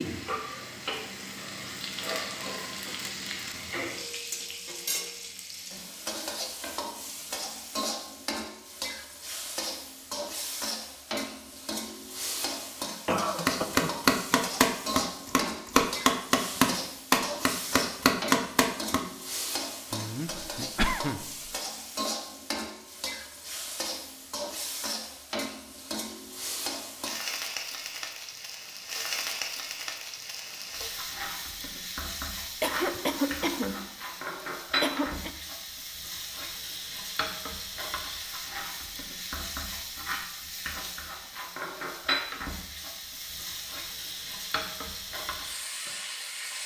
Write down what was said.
(no speech)